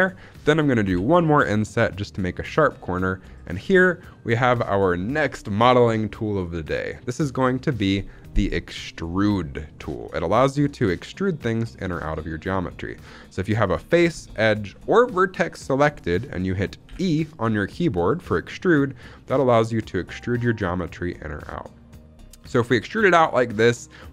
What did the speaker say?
Then I'm going to do one more inset just to make a sharp corner. And here we have our next modeling tool of the day. This is going to be the extrude tool. It allows you to extrude things in or out of your geometry. So if you have a face, edge, or vertex selected and you hit E on your keyboard for extrude, that allows you to extrude your geometry in or out. So if we extrude it out like this,